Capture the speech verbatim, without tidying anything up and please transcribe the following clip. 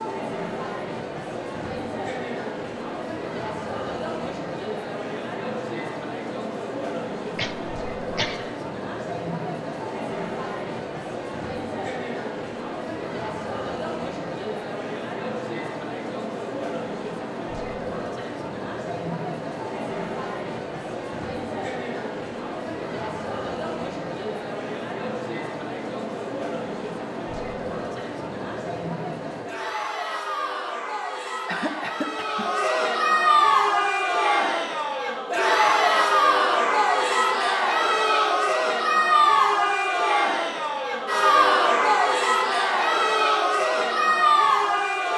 (no speech)